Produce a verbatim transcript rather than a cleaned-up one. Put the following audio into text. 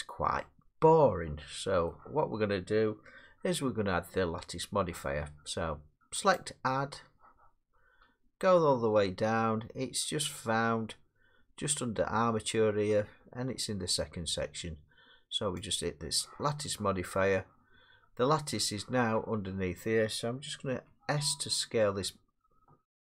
quite boring. So what we're going to do is we're going to add the lattice modifier. So select add, go all the way down. It's just found just under armature here, and it's in the second section. So we just hit this lattice modifier. The lattice is now underneath here, so I'm just going to S to scale this